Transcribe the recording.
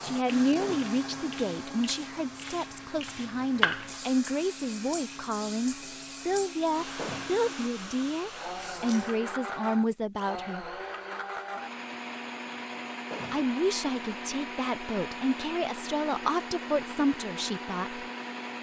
She had nearly reached the gate when she heard steps close behind her and Grace's voice calling, "Sylvia, Sylvia, dear," and Grace's arm was about her. "I wish I could take that boat and carry Estrella off to Fort Sumter," she thought.